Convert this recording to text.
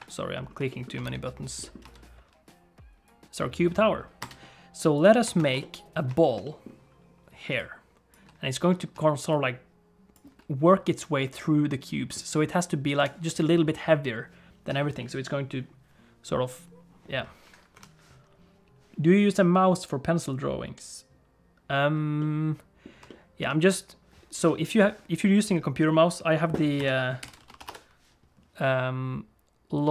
Sorry, I'm clicking too many buttons. It's our cube tower. So let us make a ball here. And it's going to sort of like work its way through the cubes. So it has to be like just a little bit heavier than everything. So it's going to sort of, yeah. Do you use a mouse for pencil drawings? Yeah, I'm just, so if you're using a computer mouse, I have the